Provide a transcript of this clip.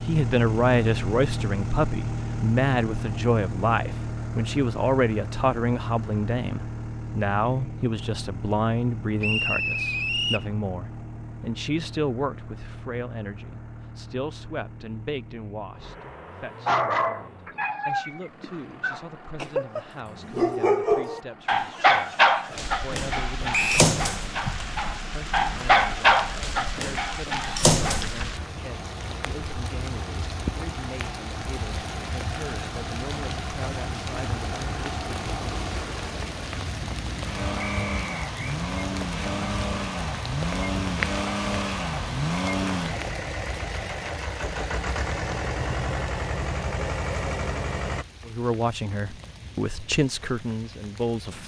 He had been a riotous, roistering puppy, mad with the joy of life, when she was already a tottering, hobbling dame. Now, he was just a blind, breathing carcass, nothing more. And she still worked with frail energy, still swept and baked and washed, fetched and cleaned. As she looked, too, she saw the president of the house coming down the 3 steps from his chair, for another wooden who were watching her, with chintz curtains and bowls of